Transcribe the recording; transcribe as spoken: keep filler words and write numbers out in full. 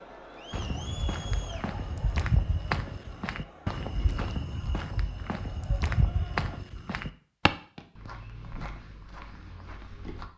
(no speech)